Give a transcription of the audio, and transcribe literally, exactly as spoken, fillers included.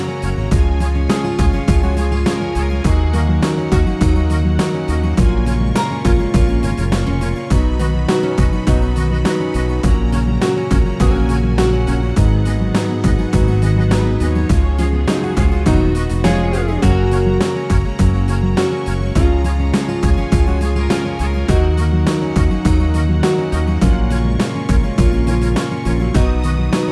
(no speech)